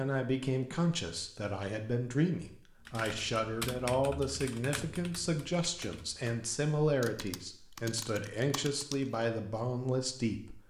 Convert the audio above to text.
and I became conscious that I had been dreaming. I shuddered at all the significant suggestions and similarities, and stood anxiously by the boundless deep.